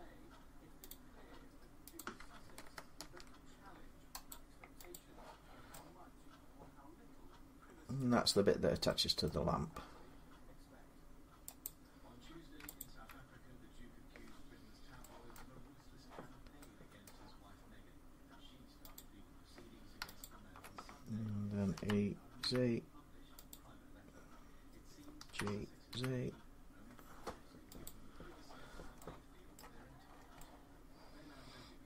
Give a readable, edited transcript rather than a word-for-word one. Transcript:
And that's the bit that attaches to the lamp. And then E, Z, G, Z.